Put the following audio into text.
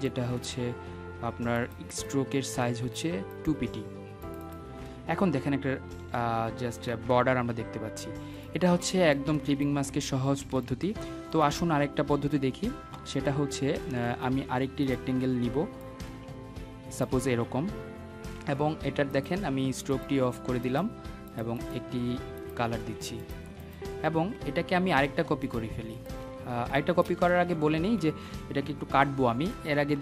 যেটা হচ্ছে আপনার স্ট্রোকের সাইজ হচ্ছে 2pt। এখন দেখেন একটা জাস্ট বর্ডার আমরা দেখতে পাচ্ছি, এটা হচ্ছে একদম ক্লিপিং মাস্কের সহজ পদ্ধতি। তো আসুন আরেকটা পদ্ধতি দেখি, সেটা হচ্ছে আমি আরেকটি রেক্টেঙ্গেল নিব, সাপোজ এরকম, এবং এটার দেখেন আমি স্ট্রোকটি অফ করে দিলাম এবং একটি কালার দিচ্ছি, এবং এটাকে আমি আরেকটা কপি করে ফেলি। আরেকটা কপি করার আগে বলে নিই যে এটাকে একটু কাটবো আমি, এর আগে